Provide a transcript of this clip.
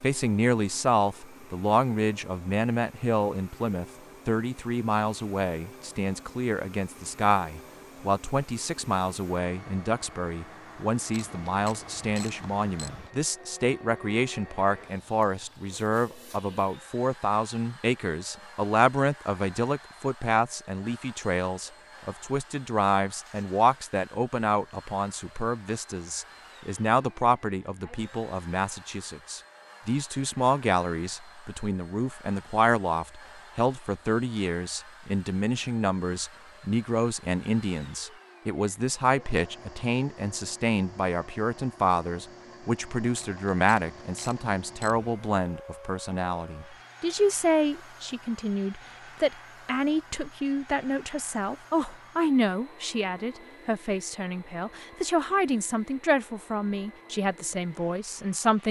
Facing nearly south, the long ridge of Manomet Hill in Plymouth, 33 miles away, stands clear against the sky, while 26 miles away in Duxbury, one sees the Miles Standish Monument. This state recreation park and forest reserve of about 4,000 acres, a labyrinth of idyllic footpaths and leafy trails, of twisted drives and walks that open out upon superb vistas, is now the property of the people of Massachusetts. These two small galleries, between the roof and the choir loft, held for 30 years, in diminishing numbers, Negroes and Indians. It was this high pitch, attained and sustained by our Puritan fathers, which produced a dramatic and sometimes terrible blend of personality. "Did you say," she continued, "that Annie took you that note herself? Oh, I know," she added, her face turning pale, "that you're hiding something dreadful from me." She had the same voice, and something